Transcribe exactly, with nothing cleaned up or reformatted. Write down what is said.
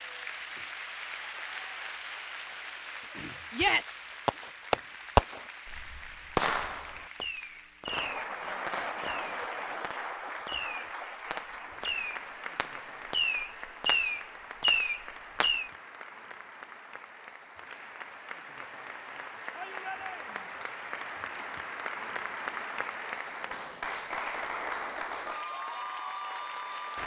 Yes!